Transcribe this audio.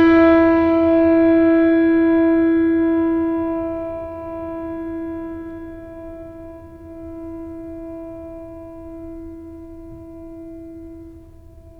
(no speech)